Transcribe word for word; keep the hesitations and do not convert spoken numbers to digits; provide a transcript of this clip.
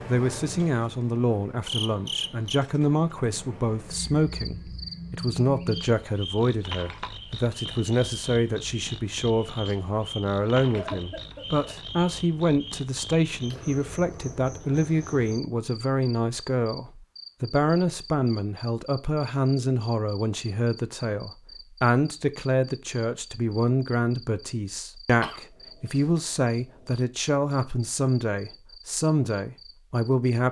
They were sitting out on the lawn after lunch, and Jack and the Marquis were both smoking. It was not that Jack had avoided her, but that it was necessary that she should be sure of having half an hour alone with him. But as he went to the station, he reflected that Olivia Green was a very nice girl. The Baroness Banmann held up her hands in horror when she heard the tale, and declared the church to be one grand bêtise. Jack, if you will say that it shall happen some day, some day, I will be happy.